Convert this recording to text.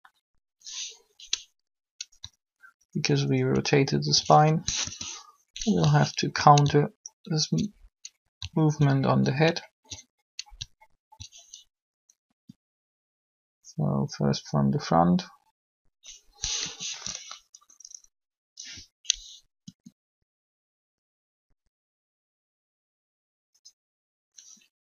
Because we rotated the spine, we'll have to counter this movement on the head. So first from the front.